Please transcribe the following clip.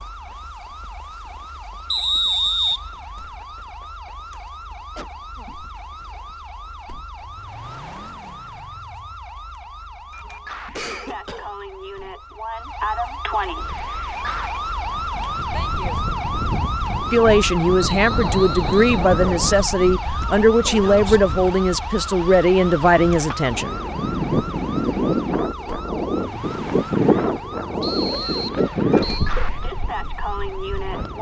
Calling Unit 1, Adam 20. Thank you. He was hampered to a degree by the necessity under which he labored of holding his pistol ready and dividing his attention. Dispatch calling Unit 1.